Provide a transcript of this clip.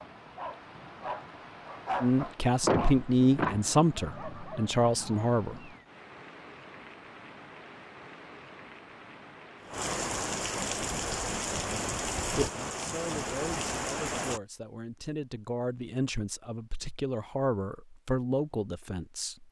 Castle Pinckney and Sumter and Charleston Harbor. Forts that were intended to guard the entrance of a particular harbor for local defense.